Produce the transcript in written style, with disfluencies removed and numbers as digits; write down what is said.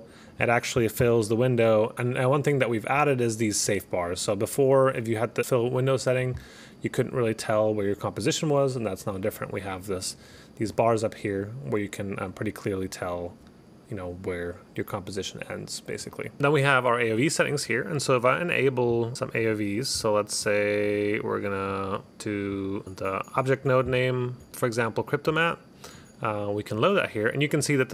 it actually fills the window. And one thing that we've added is these safe bars. So before, if you had the fill window setting, you couldn't really tell where your composition was, and that's now different. We have these bars up here where you can pretty clearly tell, you know, where your composition ends, basically. Then we have our AOV settings here. And so if I enable some AOVs, so let's say we're gonna do the object node name, for example, Cryptomatte, we can load that here, and you can see that